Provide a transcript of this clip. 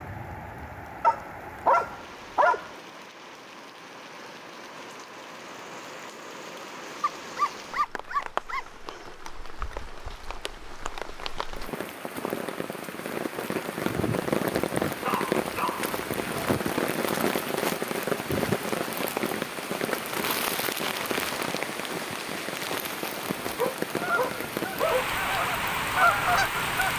(no speech)